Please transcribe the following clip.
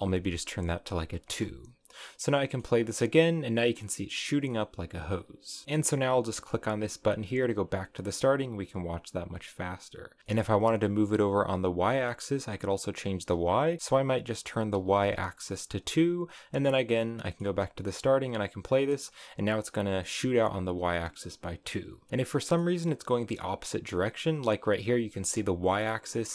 I'll maybe just turn that to like a 2. So now I can play this again, and now you can see it shooting up like a hose. And so now I'll just click on this button here to go back to the starting. We can watch that much faster. And if I wanted to move it over on the y-axis, I could also change the y. So I might just turn the y-axis to 2, and then again, I can go back to the starting and I can play this, and now it's gonna shoot out on the y-axis by 2. And if for some reason it's going the opposite direction, like right here, you can see the y-axis